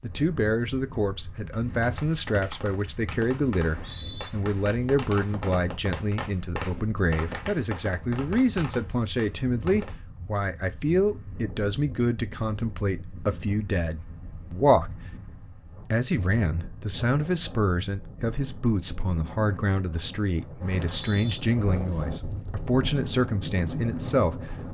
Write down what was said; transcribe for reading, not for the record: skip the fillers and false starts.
The two bearers of the corpse had unfastened the straps by which they carried the litter, and were letting their burden glide gently into the open grave. "That is exactly the reason," said Planchet, timidly, "why I feel it does me good to contemplate a few dead. Walk." As he ran, the sound of his spurs and of his boots upon the hard ground of the street made a strange jingling noise, a fortunate circumstance in itself,